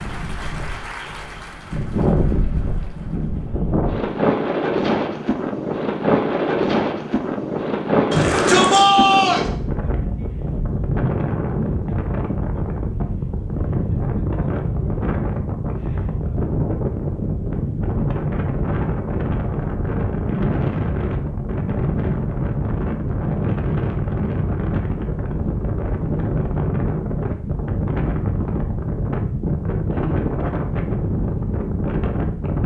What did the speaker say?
(no speech)